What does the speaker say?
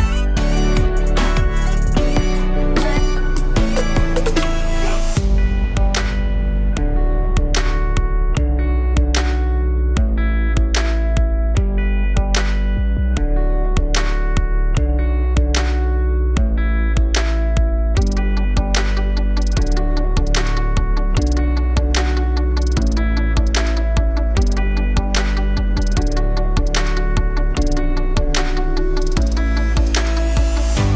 (no speech)